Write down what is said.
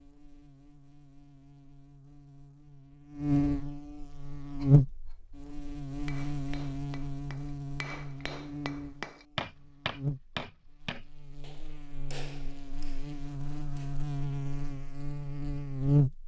(no speech)